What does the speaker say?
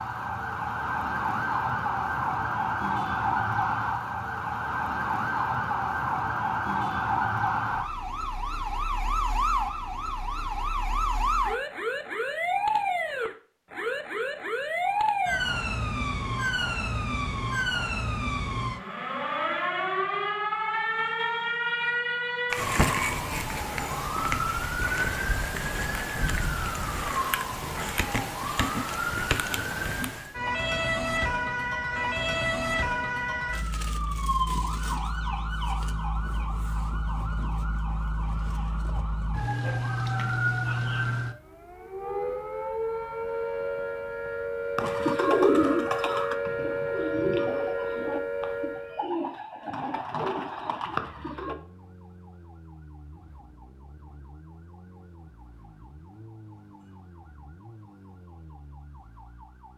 (no speech)